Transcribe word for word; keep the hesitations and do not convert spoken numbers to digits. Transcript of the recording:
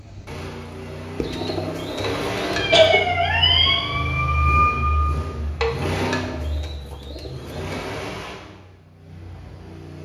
(no speech)